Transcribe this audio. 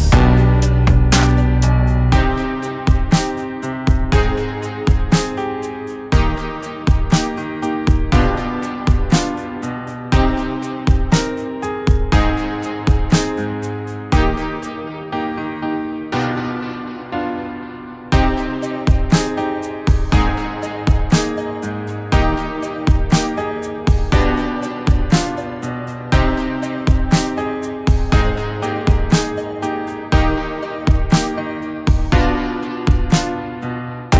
(no speech)